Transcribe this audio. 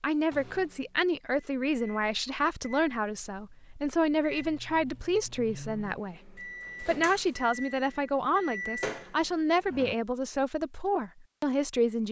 I never could see any earthly reason why I should have to learn how to sew, and so I never even tried to please Teresa in that way. But now she tells me that if I go on like this I shall never be able to sew for the poor. Histories and